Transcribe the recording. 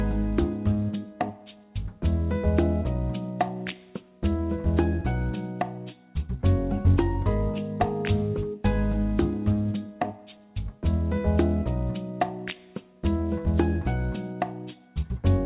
(no speech)